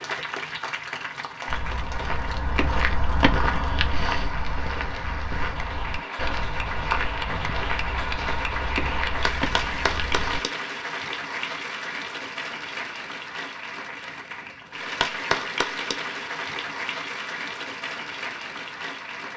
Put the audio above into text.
(no speech)